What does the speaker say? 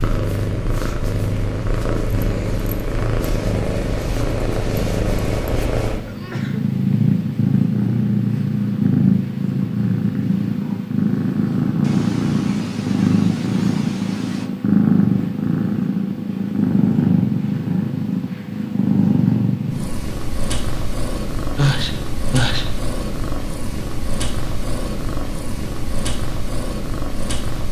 (no speech)